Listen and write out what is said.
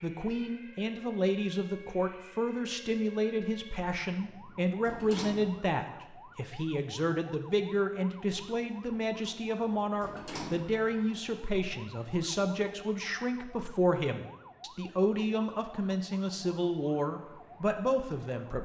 The queen and the ladies of the court further stimulated his passion, and represented that, if he exerted the vigor and displayed the majesty of a monarch, the daring usurpations of his subjects would shrink before him. The odium of commencing a civil war; but both of them